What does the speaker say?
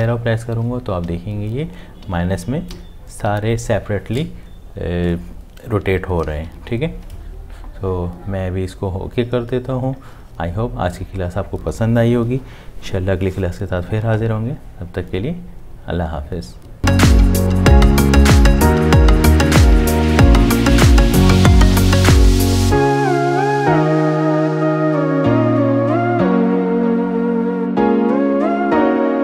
Arrow press करूँगा तो आप देखेंगे ये माइनस में सारे सेपरेटली रोटेट हो रहे हैं। ठीक है, तो मैं अभी इसको ओके कर देता हूँ। आई होप आज की क्लास आपको पसंद आई होगी। इंशाल्लाह अगली क्लास के साथ फिर हाजिर होंगे। तब तक के लिए अल्लाह हाफिज़।